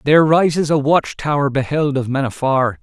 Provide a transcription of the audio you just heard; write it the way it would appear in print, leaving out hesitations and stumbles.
There rises a watchtower beheld of men afar,